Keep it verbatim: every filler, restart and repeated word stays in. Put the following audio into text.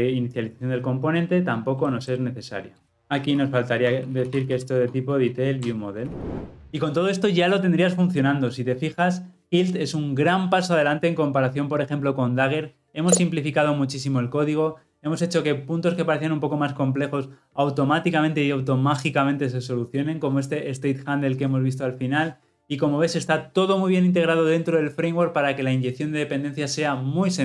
inicialización del componente tampoco nos es necesario. Aquí nos faltaría decir que esto es de tipo Detail View Model. Y con todo esto ya lo tendrías funcionando. Si te fijas, Hilt es un gran paso adelante en comparación, por ejemplo, con Dagger. Hemos simplificado muchísimo el código. Hemos hecho que puntos que parecían un poco más complejos automáticamente y automágicamente se solucionen, como este State Handle que hemos visto al final. Y como ves, está todo muy bien integrado dentro del framework para que la inyección de dependencias sea muy sencilla.